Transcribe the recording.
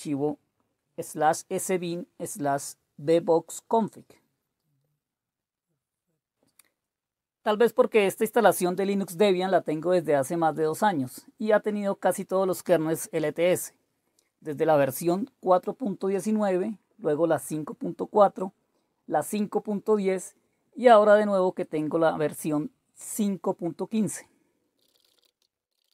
archivo /sbin/bboxconfig. Tal vez porque esta instalación de Linux Debian la tengo desde hace más de 2 años y ha tenido casi todos los kernels LTS, desde la versión 4.19, luego la 5.4, la 5.10 y ahora de nuevo que tengo la versión 5.15.